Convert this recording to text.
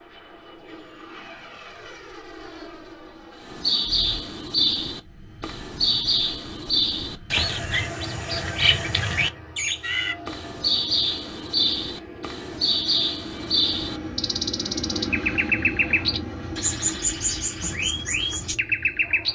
(no speech)